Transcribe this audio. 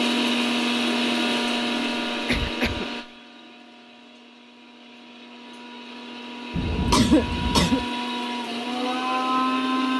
(no speech)